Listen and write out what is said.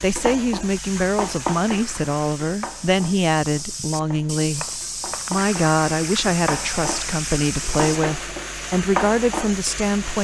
"They say he's making barrels of money," said Oliver. Then he added, longingly, "My God, I wish I had a trust company to play with." And regarded from the standpoint